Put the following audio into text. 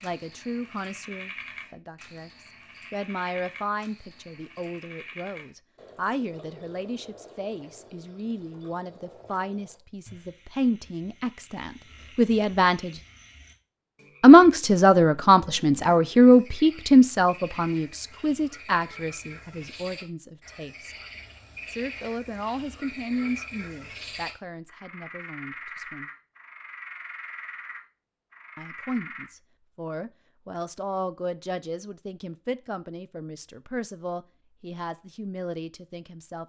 Like a true connoisseur, said Dr. X, you admire a fine picture the older it grows. I hear that her ladyship's face is really one of the finest pieces of painting extant, with the advantage. Amongst his other accomplishments, our hero piqued himself upon the exquisite accuracy of his organs of taste. Sir Philip and all his companions knew that Clarence had never learned to swim. My acquaintance, for, whilst all good judges would think him fit company for Mr. Percival, he has the humility to think himself